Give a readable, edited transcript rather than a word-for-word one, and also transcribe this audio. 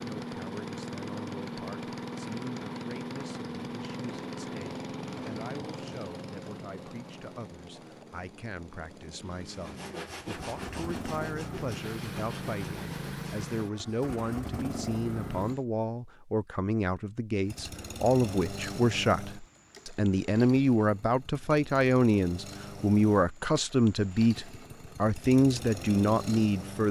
No coward is then on your part, seeing the greatness of the issues at stake, and I will show that what I preach to others, I can practice myself. He thought to retire at pleasure without fighting, as there was no one to be seen upon the wall or coming out of the gates, all of which were shut. And the enemy were about to fight Ionians, whom you are accustomed to beat, are things that do not need further